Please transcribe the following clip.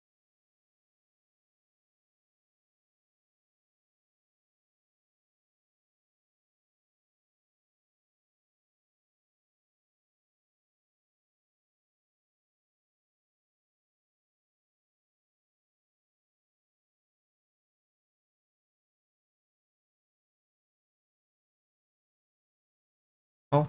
เอ้า